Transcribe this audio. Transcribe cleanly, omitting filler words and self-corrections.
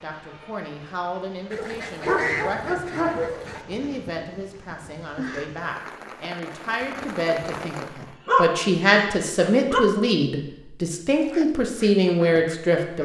Dr. Corney held an invitation for a breakfast time in the event of his passing on his way back, and retired to bed to think of him. But she had to submit to his lead, distinctly perceiving where its drift